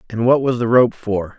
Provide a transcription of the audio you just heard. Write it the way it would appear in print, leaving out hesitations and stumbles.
And what was the rope for?